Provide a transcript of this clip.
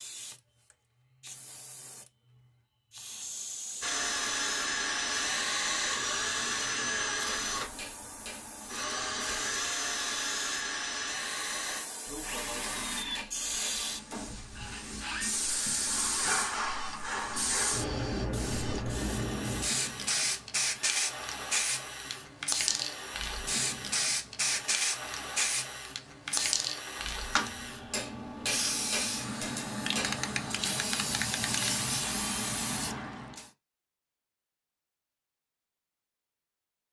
(no speech)